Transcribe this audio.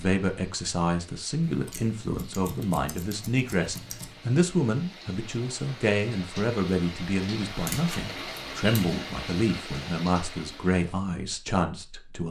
Weber exercised a singular influence over the mind of this negress, and this woman, habitually so gay and forever ready to be amused by nothing, trembled like a leaf when her master's grey eyes chanced to